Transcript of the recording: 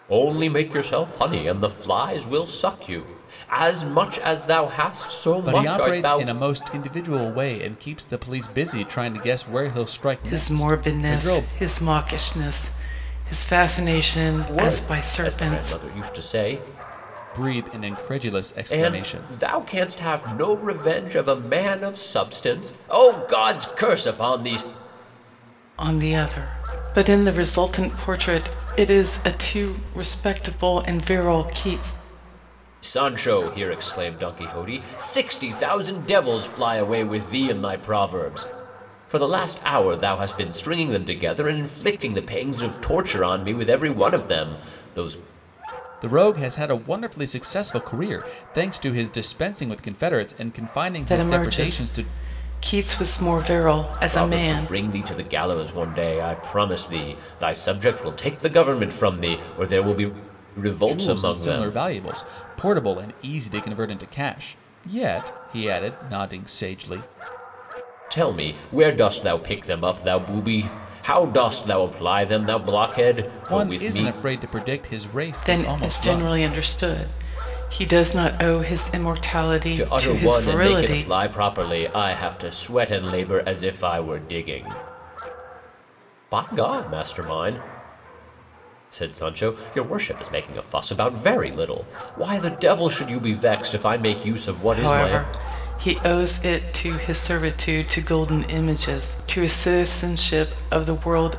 Only make yourself honey, and the flies will suck you. As much as thou hast, so much art thou... But he operates in a most individual way and keeps the police busy trying to guess where he'll strike next. His morbidness, his mawkishness, his fascination as by serpents. As my mother used to say. Breathe an incredulous exclamation. And thou canst have no revenge of a man of substance. Oh, God's curse upon these... On the other. But in the resultant portrait, it is a too respectable and virile Keats. Sancho, here exclaimed Don Quixote, 60,000 devils fly away with thee and thy proverbs. For the last hour thou hast been stringing them together and inflicting the pangs of torture on me with every one of them. The rogue has had a wonderfully successful career, thanks to his dispensing with Confederates and confining his depredations to... Keats was more virile as a man. Bring thee to the gallows one day, I promise thee. Thy subject will take the government from thee, or there will be revolts among them. Similar valuables, portable and easy to convert into cash. Yet, he added, nodding sagely, tell me, where dost thou pick them up, thou booby? How dost thou apply them, thou blockhead? One isn't afraid to predict his race. Then is generally understood. He does not owe his immortality to his virility. To utter one and make it fly properly, I have to sweat and labor as if I were digging. By God, master mine, said Sancho, your worship is making a fuss about very little. Why the devil should you be vexed if I make use of what However, is my... He owes it to his servitude to golden images, to his citizenship of the world